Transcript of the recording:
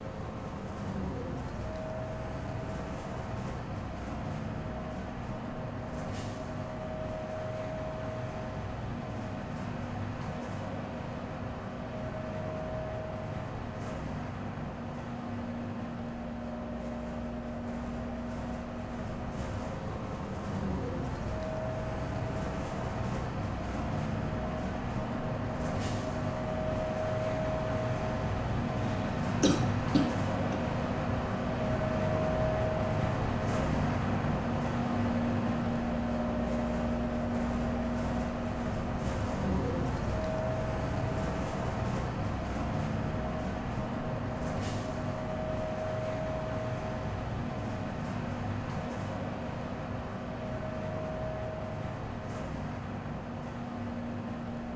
(no speech)